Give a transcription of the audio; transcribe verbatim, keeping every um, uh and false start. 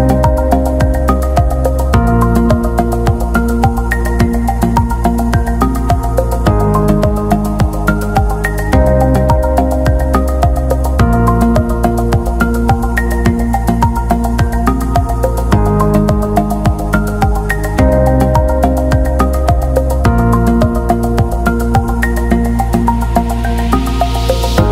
(no speech)